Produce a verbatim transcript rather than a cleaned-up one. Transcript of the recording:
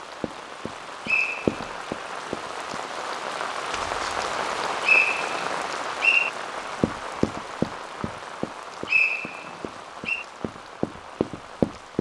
(no speech)